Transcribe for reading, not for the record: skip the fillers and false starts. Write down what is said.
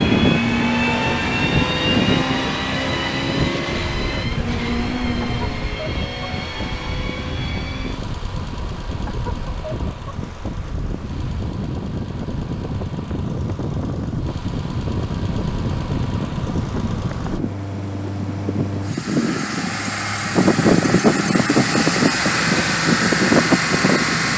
(no speech)